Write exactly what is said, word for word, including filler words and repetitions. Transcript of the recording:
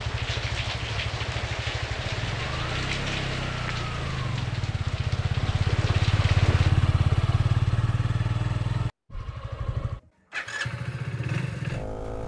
(no speech)